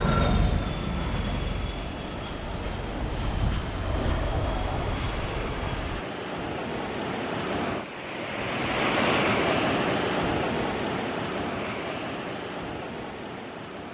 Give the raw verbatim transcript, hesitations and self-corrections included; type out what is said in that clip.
(no speech)